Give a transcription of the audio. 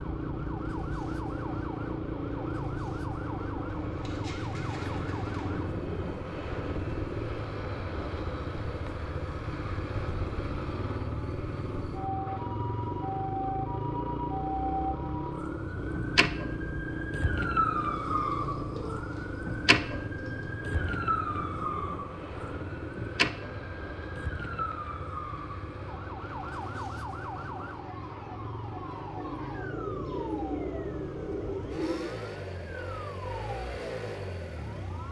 (no speech)